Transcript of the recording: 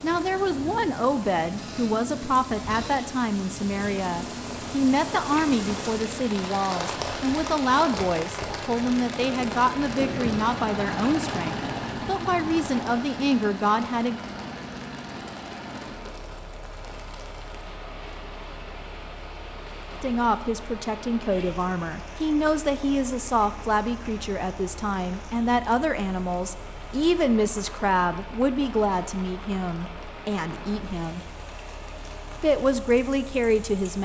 Now there was one Obed, who was a prophet at that time in Samaria. He met the army before the city walls, and with a loud voice told them that they had gotten the victory not by their own strength, but by reason of the anger God had off his protecting coat of armor. He knows that he is a soft, flabby creature at this time, and that other animals, even Mrs. Crab, would be glad to meet him and eat him. Fit was gravely carried to his